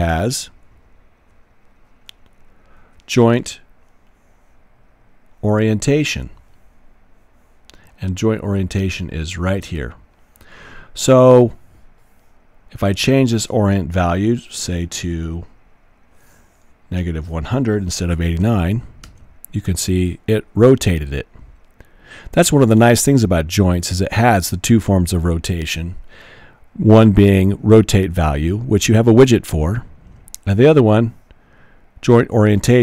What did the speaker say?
as joint orientation. And joint orientation is right here. So if I change this orient value, say to -100 instead of 89, you can see it rotated it. That's one of the nice things about joints, is it has the two forms of rotation. One being rotate value, which you have a widget for, and the other one, joint orientation.